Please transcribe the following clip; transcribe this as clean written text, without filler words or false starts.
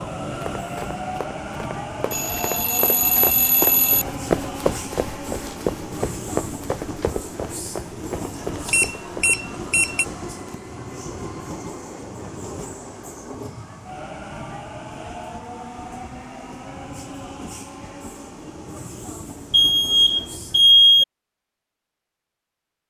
(no speech)